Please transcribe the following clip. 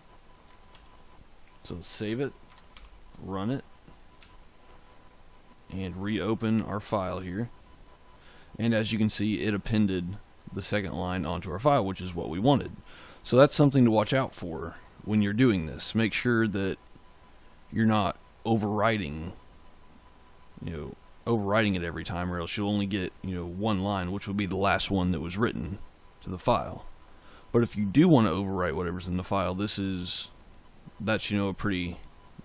So save it, run it, and reopen our file here. And as you can see, it appended the second line onto our file, which is what we wanted. So that's something to watch out for when you're doing this. Make sure that you're not overwriting it every time, or else you'll only get one line, which will be the last one that was written to the file. But if you do want to overwrite whatever's in the file, that's a pretty